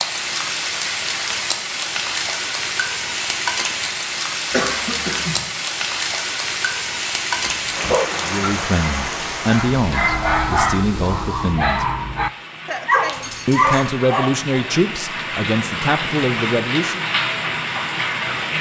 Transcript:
Ukraine and beyond, the steely Gulf of Finland. New counter-revolutionary troops against the capital of the revolution.